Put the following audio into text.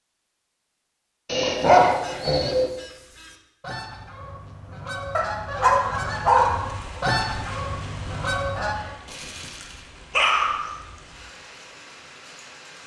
(no speech)